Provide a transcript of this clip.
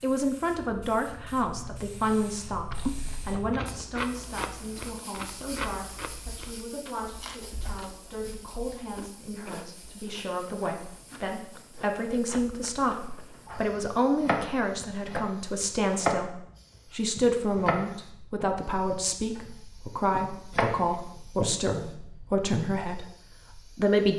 It was in front of a dark house that they finally stopped, and went up stone steps into a hall so dark that she was obliged to take the child's dirty, cold hands in hers to be sure of the way. Then everything seemed to stop, but it was only the carriage that had come to a standstill. She stood for a moment, without the power to speak, or cry, or call, or stir, or turn her head. "There may be